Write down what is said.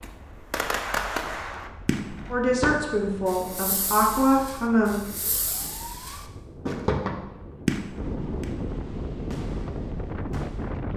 or dessertspoonful of aqua famone.